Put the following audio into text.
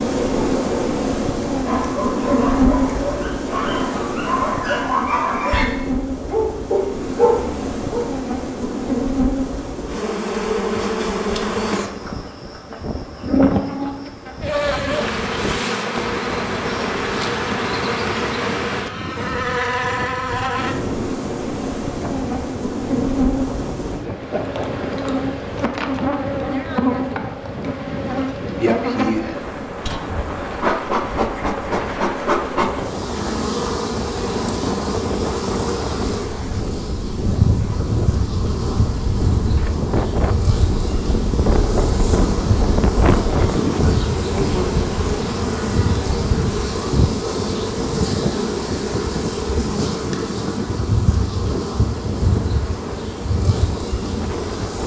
(no speech)